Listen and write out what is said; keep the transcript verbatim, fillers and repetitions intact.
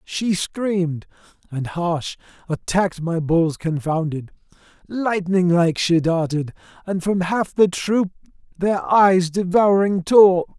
She screamed, and Harsh attacked my bulls confounded. Lightning-like she darted, and from half the troop their eyes devouring tore.